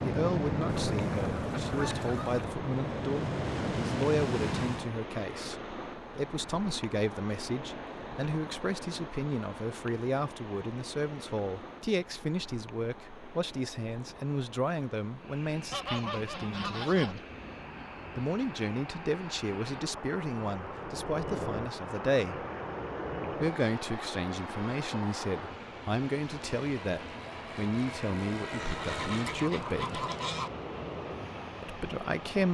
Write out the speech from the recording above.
The Earl would not see her. She was told by the footman at the door. His lawyer would attend to her case. It was Thomas who gave the message, and who expressed his opinion of her freely afterward in the servants' hall. TX finished his work, washed his hands, and was drying them when Mansus came bursting into the room. The morning journey to Devonshire was a dispiriting one, despite the fineness of the day. "We're going to exchange information," he said. "I'm going to tell you that when you tell me what you picked up in the tulip bed." But I care